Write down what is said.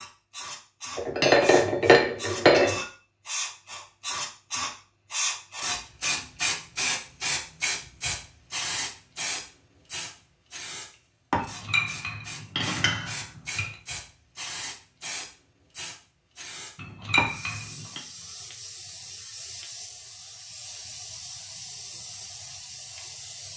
(no speech)